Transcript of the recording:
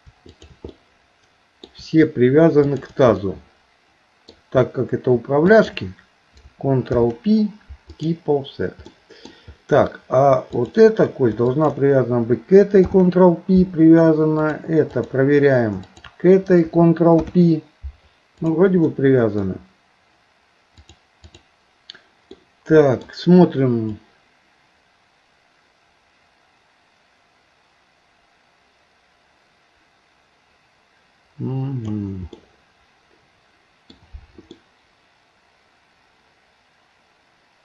все привязаны к тазу. Так как это управляшки, Ctrl-P, Keep Offset. Так, а вот эта кость должна привязана быть к этой, Ctrl-P привязана. Это проверяем к этой, Ctrl-P. Ну, вроде бы привязаны. Так, смотрим.